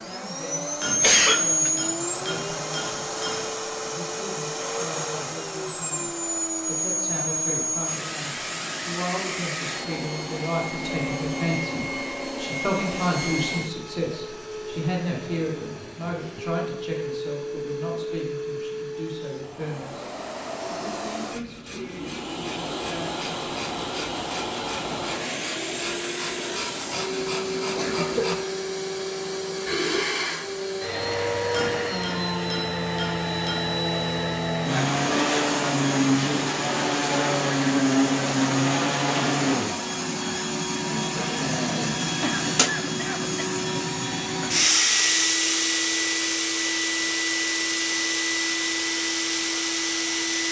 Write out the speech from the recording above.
Then this is what we the Fifth Channel show, Pakistan. While the Princess Queen was delighted to take her fancy, she felt inclined to wish him success. She had no fear of him. Margaret tried to check herself, but would not speak until she could do so with firmness. It was the increased cheeriness of his prosperity